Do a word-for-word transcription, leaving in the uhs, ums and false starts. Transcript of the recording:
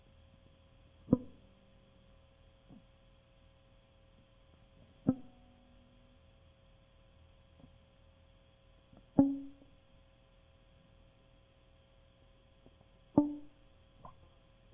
(no speech)